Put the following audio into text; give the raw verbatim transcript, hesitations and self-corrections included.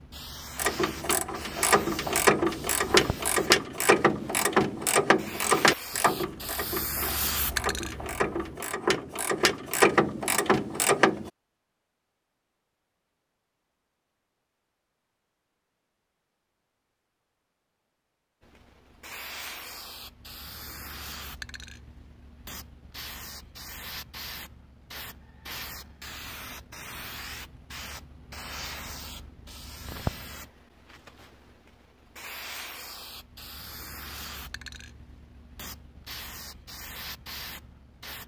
(no speech)